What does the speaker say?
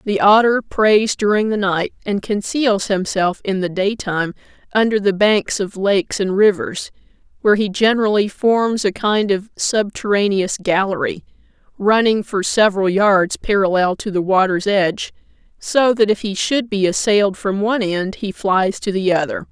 The otter preys during the night and conceals himself in the daytime under the banks of lakes and rivers, where he generally forms a kind of subterraneous gallery, running for several yards parallel to the water's edge, so that if he should be assailed from one end, he flies to the other.